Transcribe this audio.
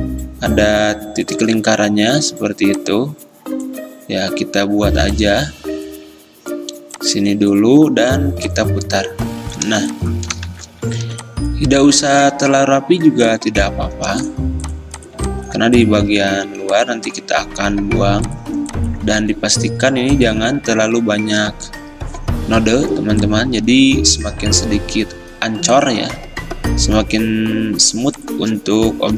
ada titik lingkarannya seperti itu. Ya, kita buat aja sini dulu dan kita putar. Nah, tidak usah terlalu rapi juga tidak apa-apa, karena di bagian luar nanti kita akan buang. Dan dipastikan ini jangan terlalu banyak node teman-teman, jadi semakin sedikit ancor ya, semakin smooth untuk